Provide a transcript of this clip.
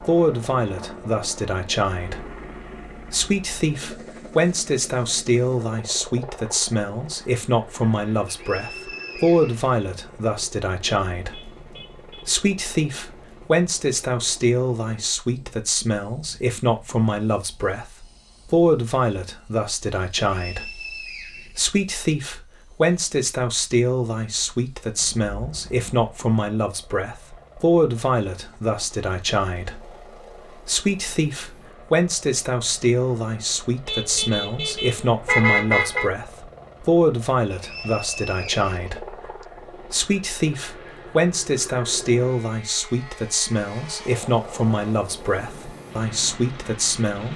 Forward violet, thus did I chide. Sweet thief, whence didst thou steal thy sweet that smells, if not from my love's breath? Forward violet, thus did I chide. Sweet thief, whence didst thou steal thy sweet that smells, if not from my love's breath? Forward violet, thus did I chide. Sweet thief, whence didst thou steal thy sweet that smells, if not from my love's breath? Forward violet, thus did I chide. Sweet thief, whence didst thou steal thy sweet that smells, if not from my love's breath? Forward violet, thus did I chide. Sweet thief, whence didst thou steal thy sweet that smells, if not from my love's breath? Thy sweet that smells.